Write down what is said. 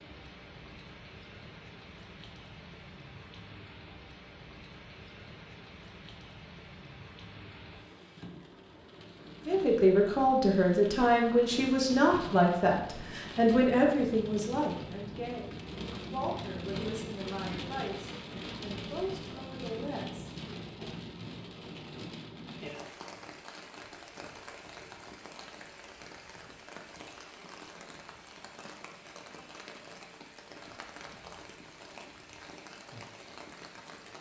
Vividly recalled to her the time when she was not like that, and when everything was light and gay. Walter would listen to my advice and boast a little less.